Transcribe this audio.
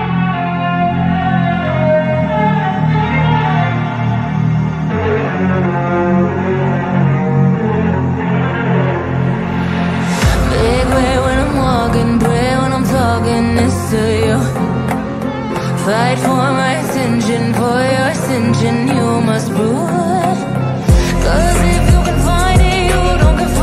Fight for my attention, for your ascension, you must prove. 'Cause if